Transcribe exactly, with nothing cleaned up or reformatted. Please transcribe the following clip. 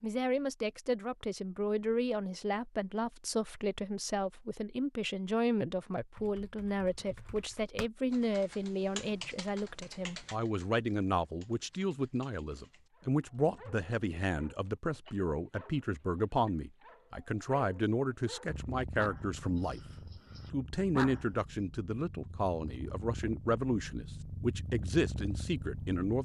Miserrimus Dexter dropped his embroidery on his lap and laughed softly to himself with an impish enjoyment of my poor little narrative, which set every nerve in me on edge as I looked at him. I was writing a novel which deals with nihilism, and which brought the heavy hand of the press bureau at Petersburg upon me. I contrived, in order to sketch my characters from life, to obtain an introduction to the little colony of Russian revolutionists, which exist in secret in a North